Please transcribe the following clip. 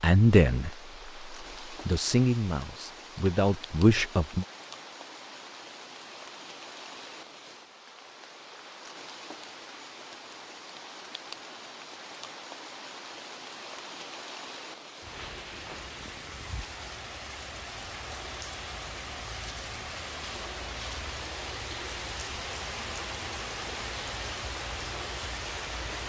And then the Singing Mouse, without wish of